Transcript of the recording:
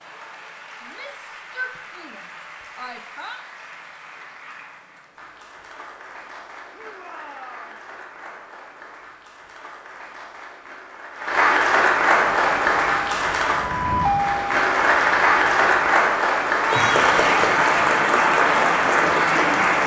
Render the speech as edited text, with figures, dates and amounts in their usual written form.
Mr. Freeman, I come.